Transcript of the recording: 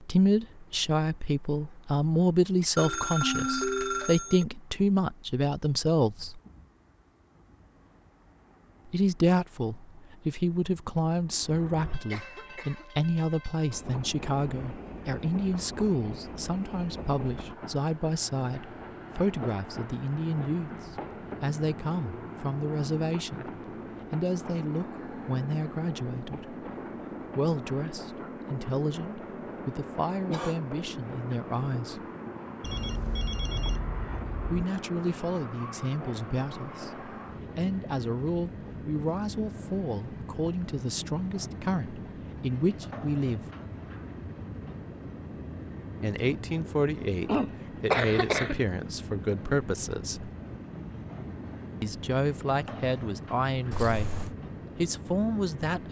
Timid, shy people are morbidly self-conscious. They think too much about themselves. It is doubtful if he would have climbed so rapidly in any other place than Chicago. Our Indian schools sometimes publish side by side photographs of the Indian youths as they come from the reservation and as they look when they are graduated, well dressed, intelligent, with the fire of ambition in their eyes. We naturally follow the examples about us, and as a rule, we rise or fall according to the strongest current in which we live. In 1848, it made its appearance for good purposes. His Jove-like head was iron gray. His form was that